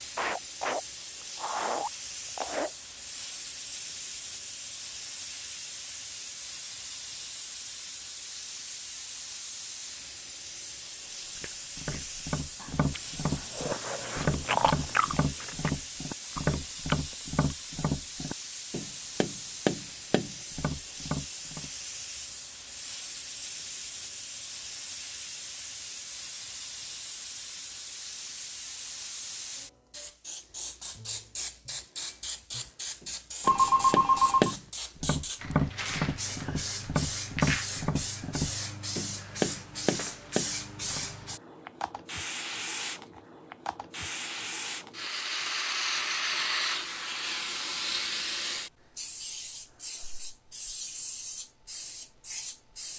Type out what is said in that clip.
(no speech)